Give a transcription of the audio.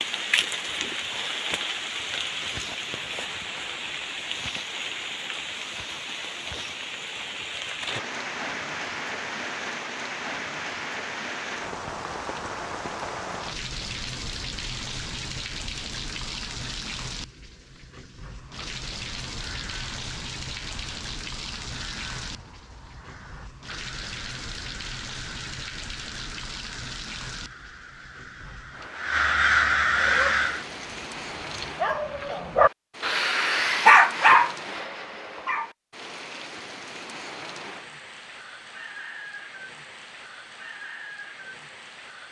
(no speech)